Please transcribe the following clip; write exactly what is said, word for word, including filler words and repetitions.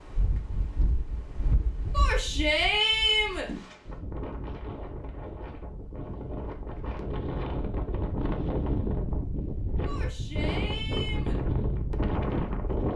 For shame! For shame!